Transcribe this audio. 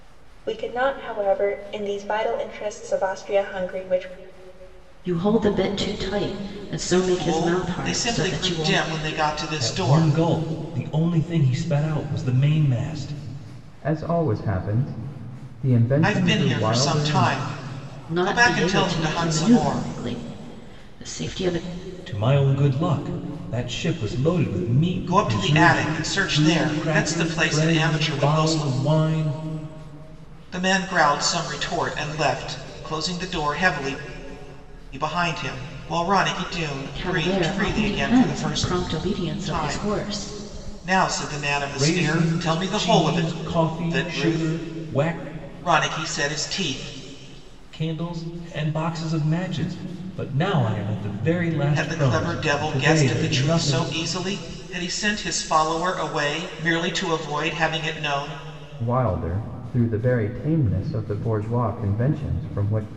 We could not, however, in these vital interests of Austria-Hungary, which... You hold the bit too tight, and so make his mouth hard. They simply creeped in when they got to this door. One gulp, the only thing he spat out was the mainmast. As always happens, the invention I've been here for some time. Go back and tell him to hunt some more. The safety of it... To my own good luck, that ship was loaded with meat. Go up to the attic and search there. That's the place an amateur would most... wine. The man growled some retort and left, closing the door heavily behind him, while Ronicky Doon breathed freely again for the first prompt obedience time. Of his horse. Now, said the man of the spear, tell me the whole of it. Coffee, sugar, whack. Ronicky set his teeth. Candles and boxes of matches. But now I am at the very last. Had the clever devil guessed at the truth so easily? Had he sent his follower away merely to avoid having it known? Wilder, through the very tameness of the bourgeois conventions from which